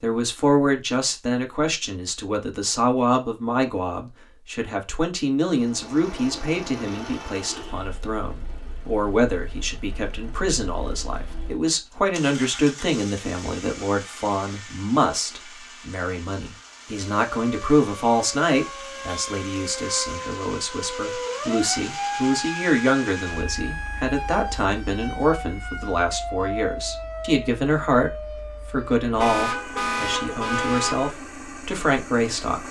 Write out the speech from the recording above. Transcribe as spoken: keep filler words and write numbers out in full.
There was forward just then a question as to whether the Sawab of Maiguab should have twenty millions of rupees paid to him and be placed upon a throne, or whether he should be kept in prison all his life. It was quite an understood thing in the family that Lord Fawn must marry money. "He's not going to prove a false knight?" asked Lady Eustace in her lowest whisper. Lucy, who was a year younger than Lizzie, had at that time been an orphan for the last four years. She had given her heart, for good and all, as she owned to herself, to Frank Greystock,